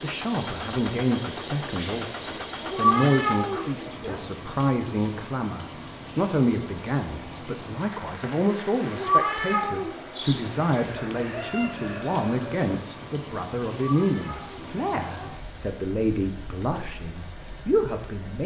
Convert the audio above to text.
The sharper, having gained the second order, the noise increased to a surprising clamour, not only of the gang, but likewise of almost all the spectators, who desired to lay 2-1 against the brother of Emina. "Claire," said the lady, blushing, "you have been